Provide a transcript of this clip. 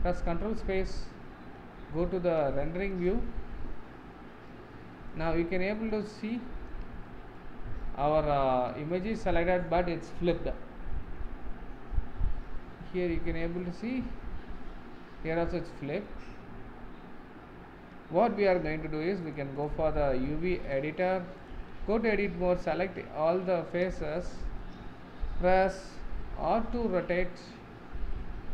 Press Ctrl space, go to the rendering view. Now you can able to see our image is selected, but it's flipped. Here you can able to see, here also it's flipped. What we are going to do is, we can go for the UV editor, go to edit mode, select all the faces, press R to rotate,